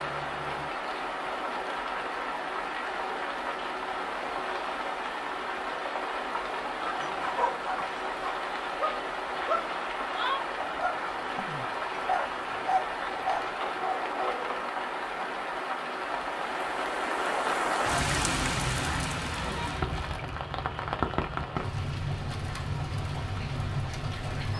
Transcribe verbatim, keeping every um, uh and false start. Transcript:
(no speech)